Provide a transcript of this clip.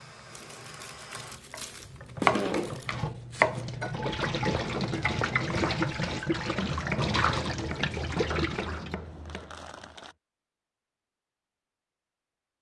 (no speech)